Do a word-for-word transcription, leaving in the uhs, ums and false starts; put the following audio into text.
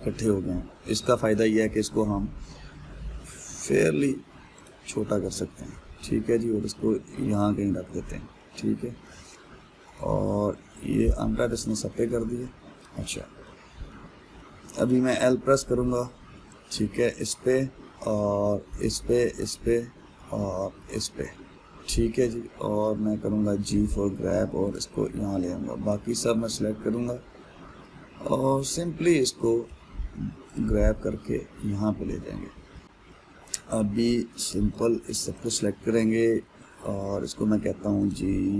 इकट्ठे हो गए हैं। इसका फ़ायदा यह है कि इसको हम फेयरली छोटा कर सकते हैं, ठीक है जी, और इसको यहाँ कहीं रख देते हैं, ठीक है। और ये अनटाइट इसने सफ़े कर दिए। अच्छा, अभी मैं एल प्रेस करूँगा, ठीक है, इस पे और इस पे, इस पे और इस पे, ठीक है जी। और मैं करूँगा जी फॉर ग्रैब और इसको यहाँ ले आऊँगा। बाकी सब मैं सिलेक्ट करूँगा और सिंपली इसको ग्रैब करके यहाँ पे ले जाएंगे। अभी सिंपल इस सब को सिलेक्ट करेंगे और इसको मैं कहता हूँ जी